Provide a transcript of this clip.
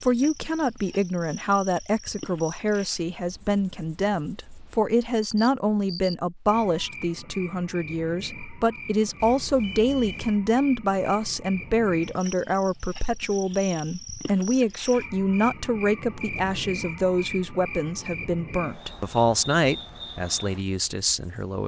For you cannot be ignorant how that execrable heresy has been condemned, for it has not only been abolished these 200 years, but it is also daily condemned by us and buried under our perpetual ban, and we exhort you not to rake up the ashes of those whose weapons have been burnt. The false knight? Asked Lady Eustace in her low